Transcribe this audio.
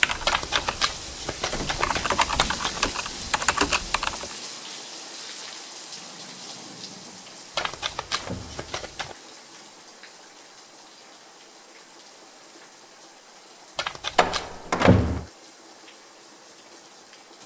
(no speech)